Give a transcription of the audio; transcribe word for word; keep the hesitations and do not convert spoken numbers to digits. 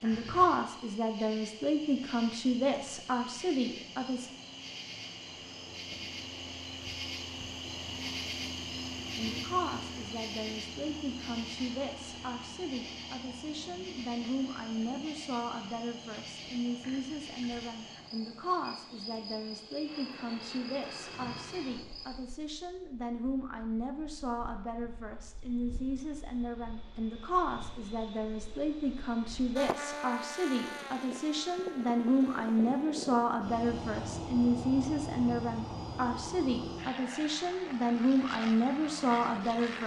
And the cause is that there has lately come to this, our city, of his And the cause is that there has lately come to this, our city, a physician than whom I never saw a better versed in diseases and their remedies. And the cause is that there has lately come to this, our city, a physician than whom I never saw a better versed in diseases and their remedies. And the cause is that there has lately come to this, our city, a physician than whom I never saw a better versed in diseases and their remedies. Our city, a physician than whom I never saw a better versed